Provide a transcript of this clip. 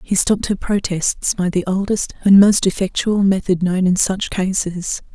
He stopped her protests by the oldest and most effectual method known in such cases,